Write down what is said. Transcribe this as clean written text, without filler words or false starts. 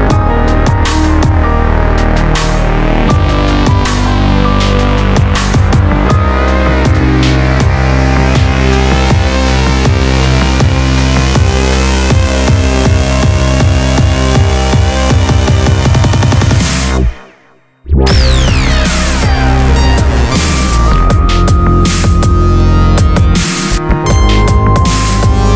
(no speech)